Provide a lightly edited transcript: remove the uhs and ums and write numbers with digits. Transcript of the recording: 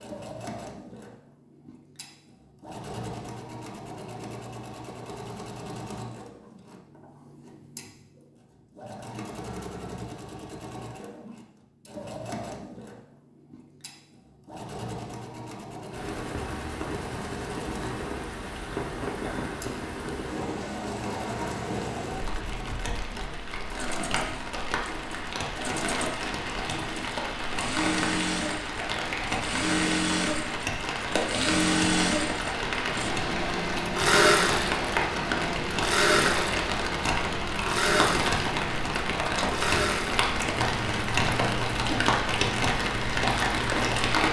(no speech)